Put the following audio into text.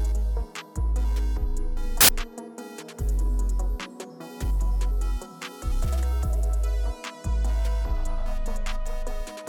(no speech)